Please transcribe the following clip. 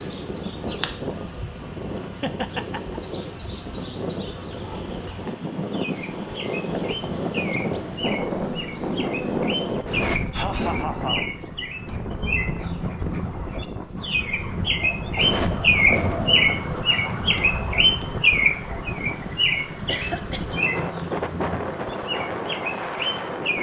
(no speech)